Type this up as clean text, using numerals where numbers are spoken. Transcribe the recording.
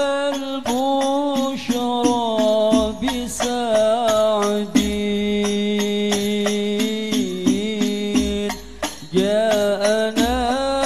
(no speech)